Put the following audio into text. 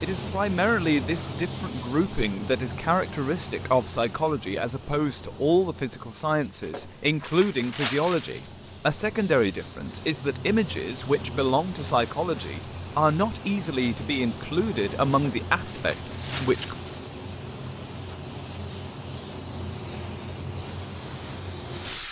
It is primarily this different grouping that is characteristic of psychology as opposed to all the physical sciences, including physiology. A secondary difference is that images which belong to psychology are not easily to be included among the aspects which